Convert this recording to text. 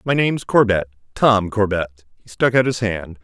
My name's Corbett. Tom Corbett. He stuck out his hand.